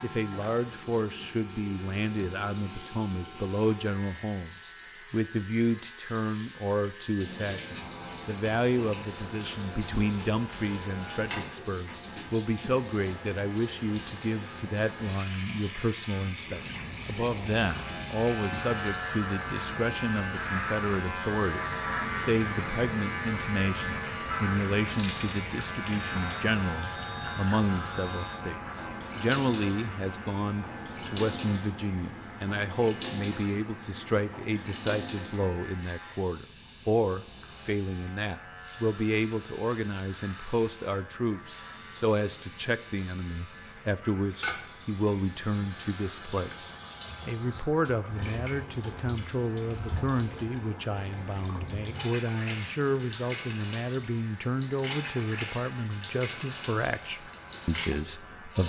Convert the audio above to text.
If a large force should be landed on the Potomac below General Holmes, with the view to turn or to attack him, the value of the position between Dumfries and Fredericksburg will be so great that I wish you to give to that line your personal inspection. Above that, all was subject to the discretion of the Confederate authorities, save the pregnant intimation in relation to the distribution of generals among the several States. General Lee has gone to Western Virginia, and I hope may be able to strike a decisive blow in that quarter, or, failing in that, will be able to organize and post our troops so as to check the enemy, after which he will return to this place. A report of the matter to the Comptroller of the Currency, which I am bound to make, would, I am sure, result in the matter being turned over to the Department of Justice for action. Of